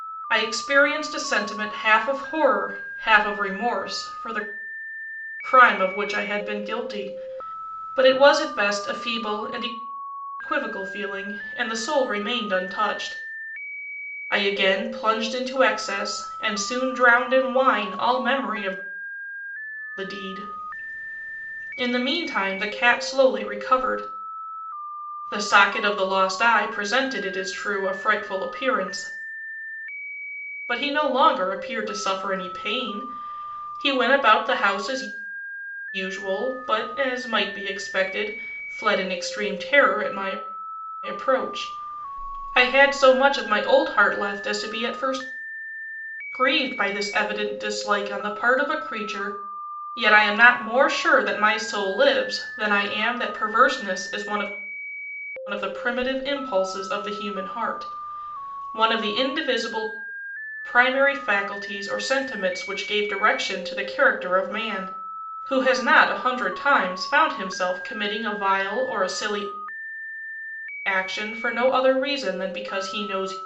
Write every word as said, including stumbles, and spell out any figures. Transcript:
I experienced a sentiment half of horror, half of remorse, for the crime of which I had been guilty, but it was at best a feeble and equivocal feeling, and the soul remained untouched. I again plunged into excess, and soon drowned in wine all memory of the deed. In the meantime the cat slowly recovered. The socket of the lost eye presented, it is true, a frightful appearance, but he no longer appeared to suffer any pain. He went about the house as usual, but, as might be expected, fled in extreme terror at my approach. I had so much of my old heart left as to be at first grieved by this evident dislike on the part of a creature, yet I am not more sure that my soul lives than I am that perverseness is one of, one of the primitive impulses of the human heart, one of the indivisible primary faculties or sentiments which gave direction to the character of man, who has not a hundred times found himself committing a vile or a silly action for no other reason than because he knows